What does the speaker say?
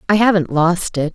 I haven't lost it.